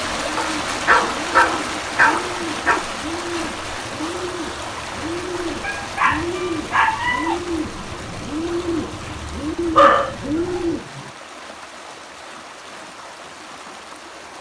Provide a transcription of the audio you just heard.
(no speech)